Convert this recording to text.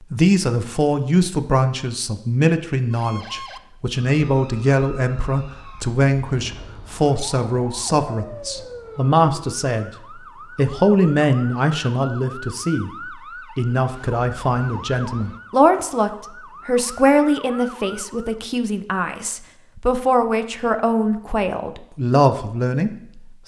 These are the 4 useful branches of military knowledge which enabled the Yellow Emperor to vanquish 4 several sovereigns. The master said, "A holy man I shall not live to see. Enough could I find a gentleman." Lawrence looked her squarely in the face with accusing eyes, before which her own quailed. "Love of learning?"